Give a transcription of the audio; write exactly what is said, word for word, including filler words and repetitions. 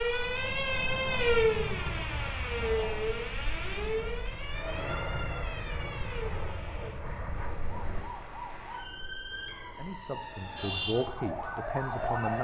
Any substance with raw heat depends upon the